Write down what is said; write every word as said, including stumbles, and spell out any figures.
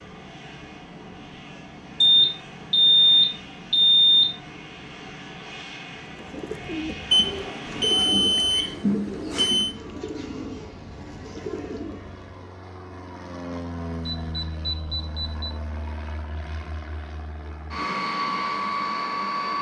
(no speech)